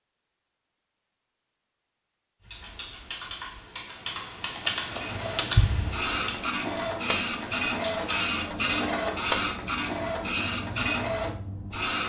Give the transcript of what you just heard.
(no speech)